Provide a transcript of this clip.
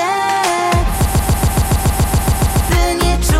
(no speech)